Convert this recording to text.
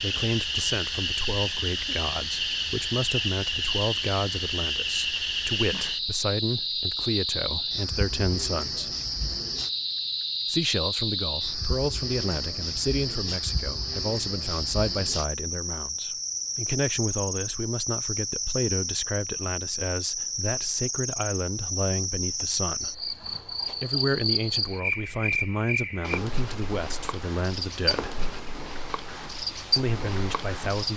They claimed descent from the 12 great gods, which must have meant the 12 gods of Atlantis, to wit, Poseidon and Cleito and their 10 sons. Seashells from the Gulf, pearls from the Atlantic, and obsidian from Mexico have also been found side by side in their mounds. In connection with all this, we must not forget that Plato described Atlantis as that sacred island lying beneath the sun. Everywhere in the ancient world we find the minds of men looking to the west for the land of the dead. Only have been reached by thousands